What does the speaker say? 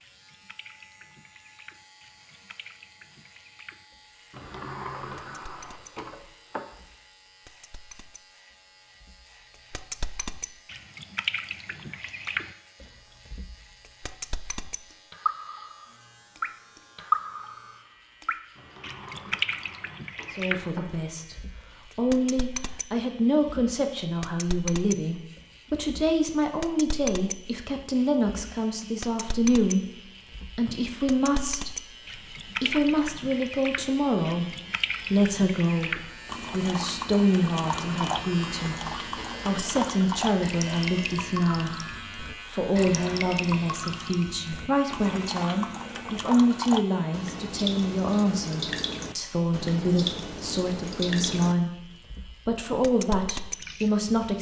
All for the best. Only I had no conception of how you were living. But today is my only day if Captain Lennox comes this afternoon. And if I must really go tomorrow, let her go, with her stony heart and her beauty. How set and terrible her look is now, for all her loveliness of feature. Write by the time, with only 2 lines to tell me your answer. Thornton with a sort of grim smile. But for all that, you must not